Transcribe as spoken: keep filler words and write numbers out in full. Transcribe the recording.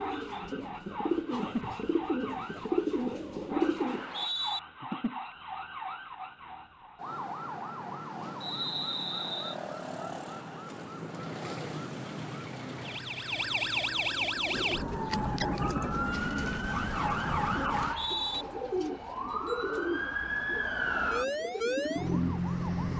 (no speech)